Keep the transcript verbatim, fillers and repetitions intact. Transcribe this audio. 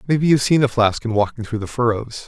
Maybe you've seen a Flaskin walking through the furrows.